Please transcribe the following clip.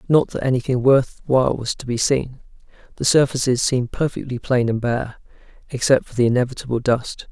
Not that anything worthwhile was to be seen. The surfaces seemed perfectly plain and bare, except for the inevitable dust.